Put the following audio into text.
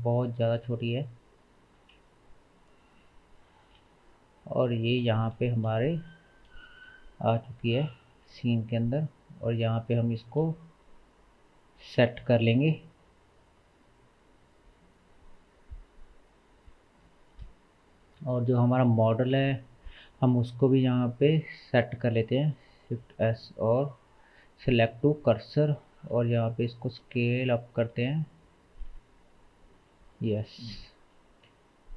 बहुत ज़्यादा छोटी है। और ये यहाँ पे हमारे आ चुकी है सीन के अंदर, और यहाँ पे हम इसको सेट कर लेंगे। और जो हमारा मॉडल है हम उसको भी यहाँ पे सेट कर लेते हैं, शिफ्ट S और सिलेक्ट टू कर्सर, और यहाँ पे इसको स्केल अप करते हैं। यस,